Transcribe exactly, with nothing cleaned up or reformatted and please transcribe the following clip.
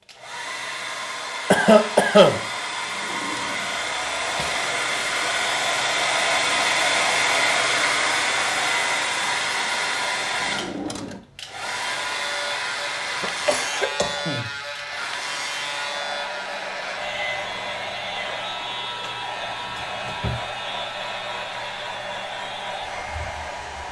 (no speech)